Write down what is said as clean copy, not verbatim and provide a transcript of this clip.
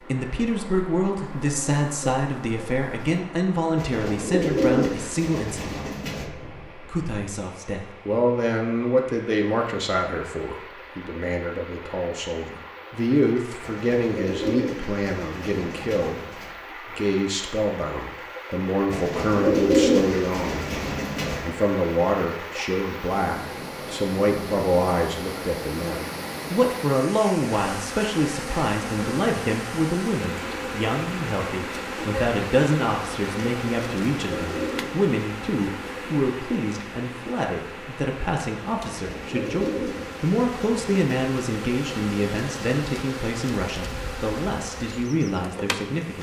In the Petersburg world, this sad side of the affair again involuntarily centered around a single incident. Kutaisov's death. Well then, what did they march us out here for? He demanded of the tall soldier. The youth, forgetting his neat plan of getting killed, gazed spellbound. The mournful current moved slowly on, and from the water, shaded black, some white bubble eyes looked at the men. What for a long while especially surprised and delighted him were the women, young and healthy, without a dozen officers making up to each of them. Women, too, who were pleased and flattered that a passing officer should joke with them. The more closely a man was engaged in the events then taking place in Russia, the less did he realize their significance.